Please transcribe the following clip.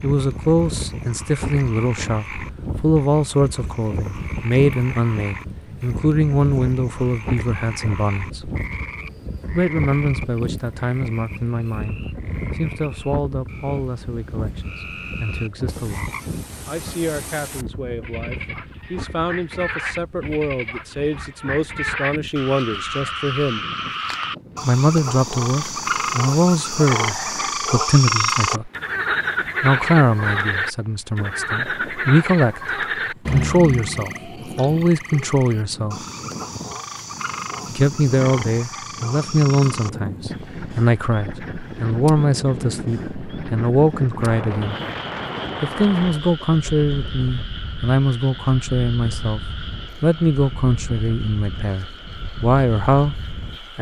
It was a close and stifling little shop, full of all sorts of clothing, made and unmade, including one window full of beaver hats and bonnets. The great remembrance by which that time is marked in my mind seems to have swallowed up all lesser recollections, and to exist alone. I see our captain's way of life. He's found himself a separate world that saves its most astonishing wonders just for him. My mother dropped her work, and I always heard her, but timidly, I thought. "Now, Clara, my dear," said Mr. Murdstone, "recollect. Control yourself. Always control yourself." He kept me there all day, and left me alone sometimes, and I cried, and wore myself to sleep, and awoke and cried again. If things must go contrary with me, and I must go contrary in myself, let me go contrary in my path. Why or how,